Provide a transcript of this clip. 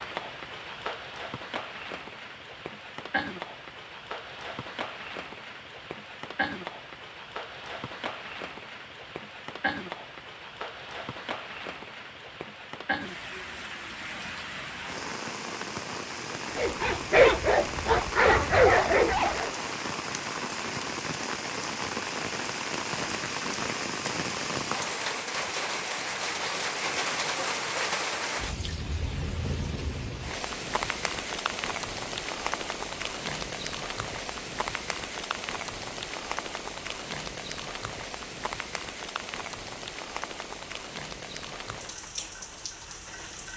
(no speech)